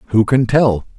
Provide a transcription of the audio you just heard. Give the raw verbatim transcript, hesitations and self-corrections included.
Who can tell?